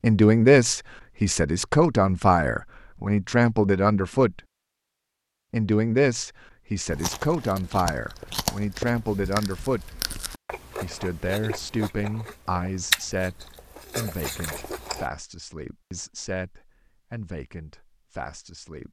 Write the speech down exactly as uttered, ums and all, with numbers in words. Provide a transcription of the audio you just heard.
In doing this, he set his coat on fire when he trampled it underfoot. In doing this, he set his coat on fire when he trampled it underfoot. He stood there, stooping, eyes set and vacant, fast asleep. Eyes set and vacant, fast asleep.